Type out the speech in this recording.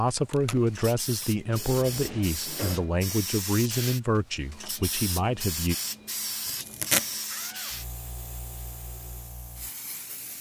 philosopher who addresses the Emperor of the East in the language of reason and virtue, which he might have used.